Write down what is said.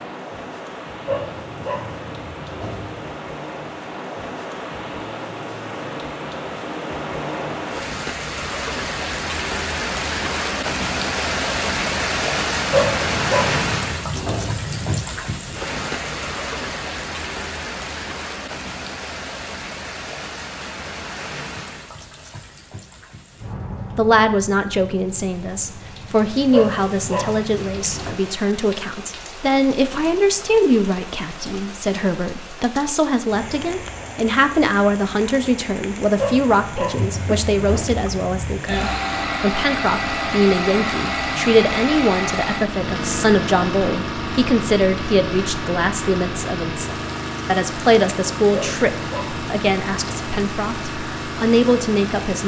The lad was not joking in saying this, for he knew how this intelligent race could be turned to account. "Then, if I understand you right, Captain," said Herbert, "the vessel has left again?" In half an hour the hunters returned with a few rock pigeons, which they roasted as well as they could. When Pencroft, being a Yankee, treated anyone to the epithet of "son of John Bull," he considered he had reached the last limits of insult. "That has played us this fool trick," again asked Pencroft, unable to make up his